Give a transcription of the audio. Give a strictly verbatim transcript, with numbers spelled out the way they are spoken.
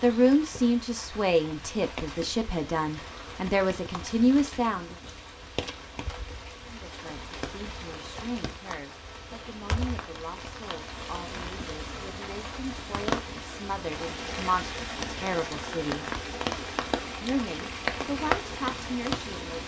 The room seemed to sway and tip as the ship had done, and there was a continuous sound as the current proceeded to a restrained curve, like the moaning of the lost souls of all the ages who had lived and toiled and smothered in this monstrous and terrible city. Mermaids, the wise crafty nursery maids